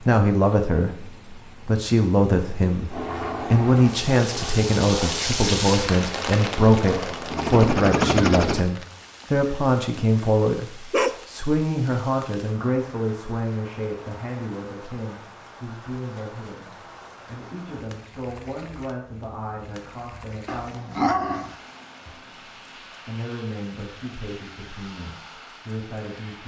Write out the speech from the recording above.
Now he loveth her, but she loatheth him. And when he chanced to take an oath of triple divorcement, and broke it, forthright she left him. Thereupon she came forward, swinging her haunches and gracefully swaying her shape, the handiwork of him whose dreams are hidden. And each of them stole one glance of the eye that cost them 1,000 pieces. And there remained but 2 paces between them. He recited new